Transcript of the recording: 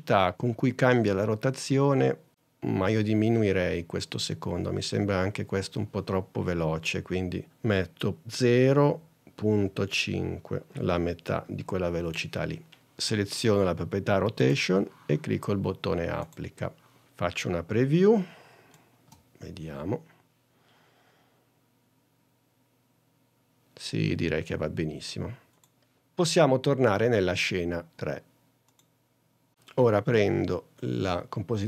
con cui cambia la rotazione, ma io diminuirei questo secondo, mi sembra anche questo un po' troppo veloce, quindi metto 0.5, la metà di quella velocità lì. Seleziono la proprietà rotation e clicco il bottone applica. Faccio una preview, vediamo. Sì, direi che va benissimo. Possiamo tornare nella scena 3. Ora prendo la composizione